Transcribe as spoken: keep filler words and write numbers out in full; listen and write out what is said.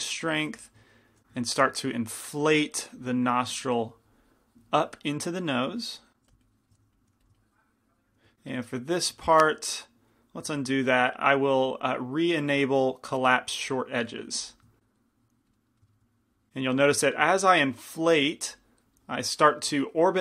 strength and start to inflate the nostril up into the nose. And for this part, let's undo that. I will uh, re-enable collapse short edges. And you'll notice that as I inflate, I start to orbit